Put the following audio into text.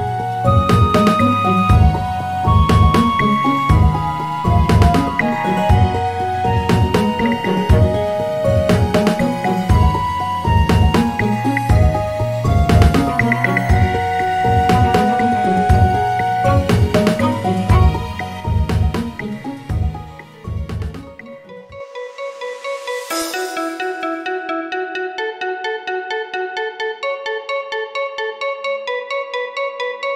(no speech)